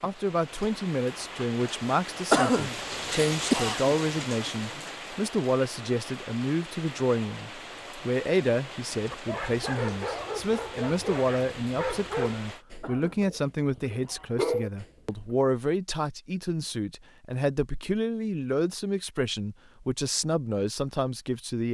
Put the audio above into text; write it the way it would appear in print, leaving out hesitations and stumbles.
After about 20 minutes, during which Mike's dissension changed to a dull resignation, Mr. Waller suggested a move to the drawing room, where Ada, he said, would play some hymns. Smith and Mr. Waller in the opposite corner were looking at something with their heads close together. Wore a very tight Eton suit and had the peculiarly loathsome expression which a snub nose sometimes gives to the